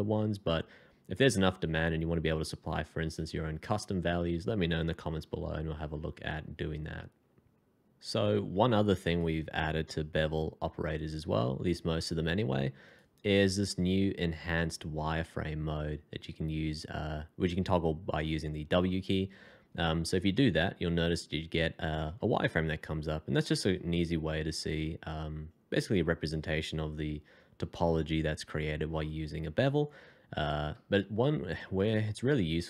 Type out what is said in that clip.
ones, but if there's enough demand and you want to be able to supply, for instance, your own custom values, let me know in the comments below and we'll have a look at doing that. So one other thing we've added to Bevel operators as well, at least most of them anyway, is this new enhanced wireframe mode that you can use, which you can toggle by using the W key. So if you do that, you'll notice you get a wireframe that comes up, and that's just an easy way to see basically a representation of the topology that's created while using a bevel. But one where it's really useful